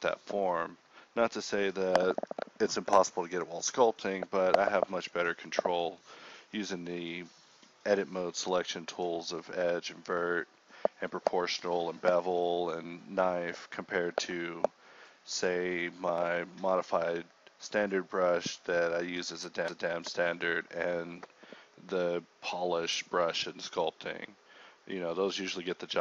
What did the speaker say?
that form. Not to say that it's impossible to get it while sculpting, but I have much better control using the edit mode selection tools of edge, invert, and proportional, and bevel, and knife compared to, say, my modified standard brush that I use as a dam standard and the polish brush in sculpting. You know, those usually get the job